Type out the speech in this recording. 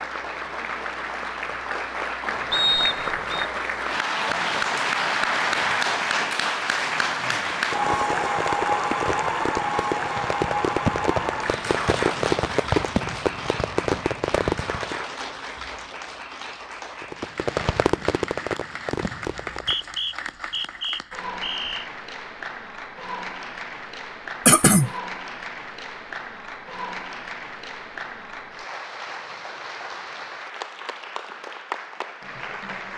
(no speech)